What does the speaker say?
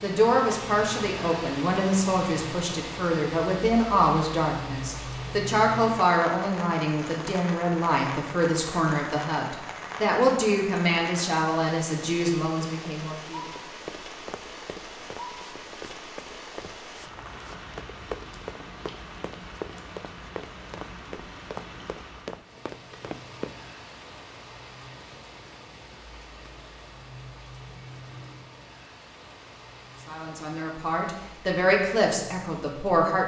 The door was partially open. One of the soldiers pushed it further, but within all was darkness, the charcoal fire only lighting with a dim red light the furthest corner of the hut. "That will do," commanded Chauvelin as the Jew's moans became more feeble. Silence on their part, the very cliffs echoed the poor heart